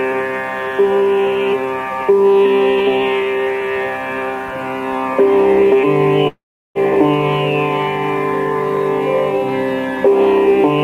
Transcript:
(no speech)